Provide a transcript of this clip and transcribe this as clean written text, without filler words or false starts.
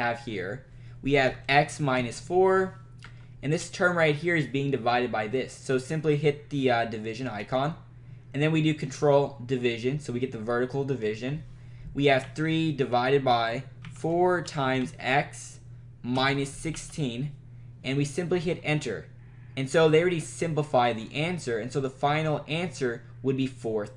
have here, we have x minus 4, and this term right here is being divided by this. So simply hit the division icon, and then we do control division, so we get the vertical division. We have 3 divided by 4 times x minus 16, and we simply hit enter. And so they already simplify the answer, and so the final answer would be 4.